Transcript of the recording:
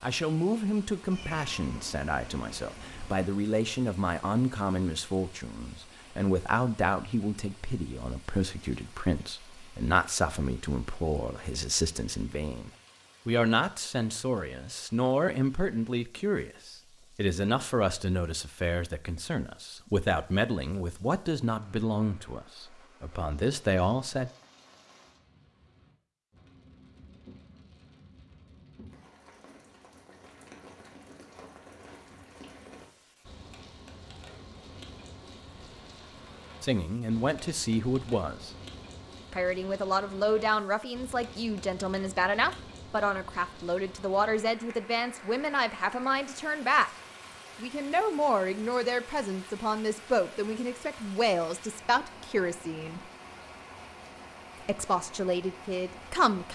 I shall move him to compassion, said I to myself, by the relation of my uncommon misfortunes, and without doubt he will take pity on a persecuted prince, and not suffer me to implore his assistance in vain. We are not censorious, nor impertinently curious. It is enough for us to notice affairs that concern us, without meddling with what does not belong to us. Upon this they all said, singing, and went to see who it was. Pirating with a lot of low-down ruffians like you, gentlemen, is bad enough, but on a craft loaded to the water's edge with advanced women, I've half a mind to turn back. We can no more ignore their presence upon this boat than we can expect whales to spout kerosene. Expostulated Kidd. Come,